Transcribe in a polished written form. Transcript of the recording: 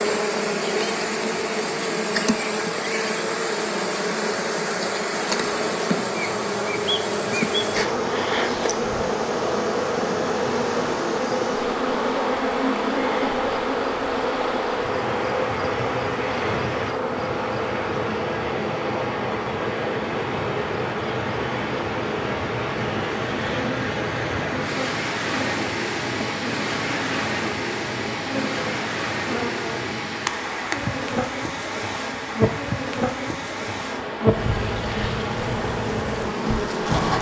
(no speech)